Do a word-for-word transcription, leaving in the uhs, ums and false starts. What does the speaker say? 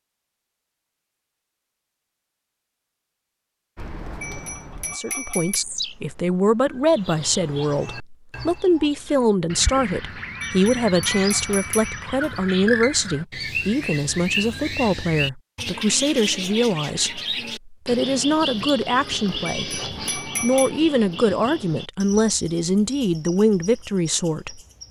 Certain points, if they were but read by said world, let them be filmed and started, he would have a chance to reflect credit on the university, even as much as a football player. The Crusaders should realize that it is not a good action play, nor even a good argument unless it is indeed the winged victory sort.